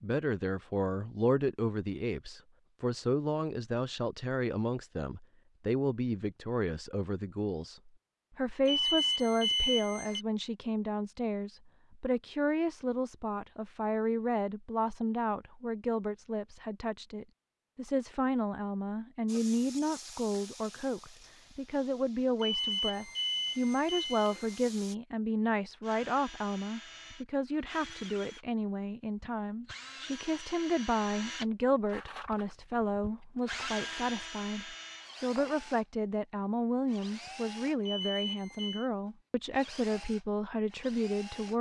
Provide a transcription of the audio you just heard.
Better therefore lord it over the apes, for so long as thou shalt tarry amongst them, they will be victorious over the ghouls." Her face was still as pale as when she came downstairs, but a curious little spot of fiery red blossomed out where Gilbert's lips had touched it. "This is final, Alma, and you need not scold or coax, because it would be a waste of breath. You might as well forgive me and be nice right off, Alma, because you'd have to do it anyway in time." She kissed him goodbye, and Gilbert, honest fellow, was quite satisfied. Gilbert reflected that Alma Williams was really a very handsome girl, which Exeter people had attributed to